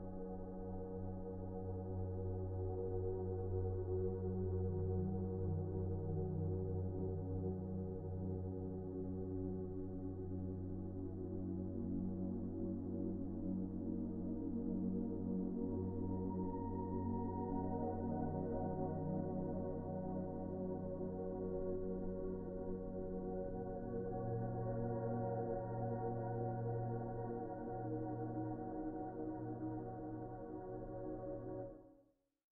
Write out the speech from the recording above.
(no speech)